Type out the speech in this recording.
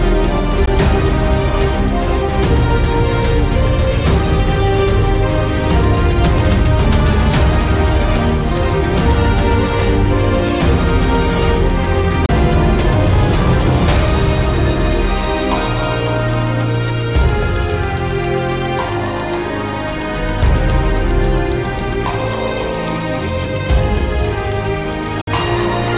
(no speech)